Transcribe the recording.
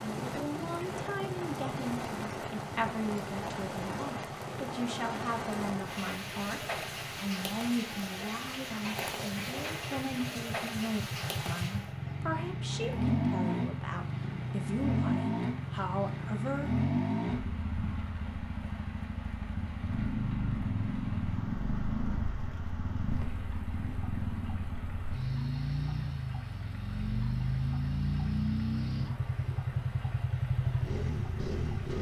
A long time in getting in every adventure they want, but you shall have the line of my heart, and then you can ride on it and come into the north line. Perhaps she can tell you about, if you like. However,